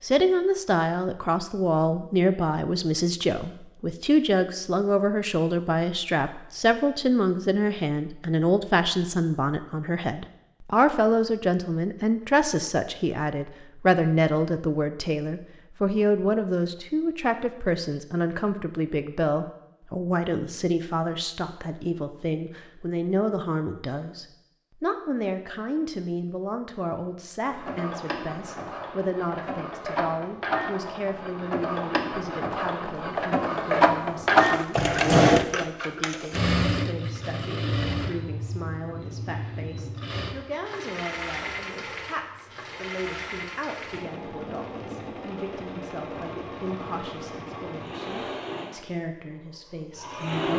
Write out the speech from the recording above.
Sitting on the stile across the wall near by was Mrs. Joe, with 2 jugs slung over her shoulder by a strap, several tin mugs in her hand, and an old-fashioned sunbonnet on her head. "Our fellows are gentlemen, and dress as such," he added, rather nettled at the word tailor, for he owed one of those 2 attractive persons an uncomfortably big bill. "Oh, why don't the City Fathers stop that evil thing, when they know the harm it does?" "Not when they are kind to me and belong to our old set," answered Bess, with a nod of thanks to Dolly, who was carefully removing an inquisitive caterpillar from her russet sleeve. "Like the Deacon," exclaimed Stuffy, with an approving smile on his fat face. "Your gowns are all right, and your hats the latest thing out," began poor Dawkins, convicting himself by the incautious explanation. "His character and his face, and